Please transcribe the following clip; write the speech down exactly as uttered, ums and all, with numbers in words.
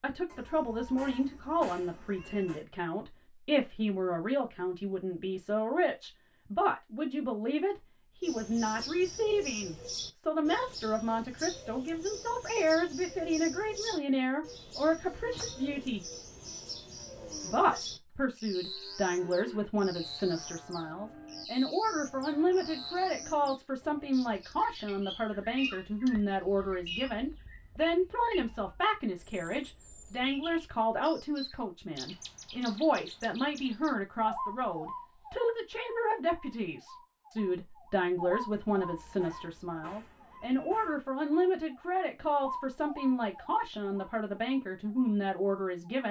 I took the trouble this morning to call on the pretended Count. If he were a real Count he wouldn't be so rich. But, would you believe it? He was not receiving. So the master of Monte Cristo gives himself airs befitting a great millionaire or a capricious beauty. But, pursued Danglars with one of his sinister smiles, an order for unlimited credit calls for something like caution on the part of the banker to whom that order is given. Then, throwing himself back in his carriage, Danglars called out to his coachman, in a voice that might be heard across the road, "To the Chamber of Deputies!" Pursued Danglars with one of his sinister smiles. An order for unlimited credit calls for something like caution on the part of the banker to whom that order is given.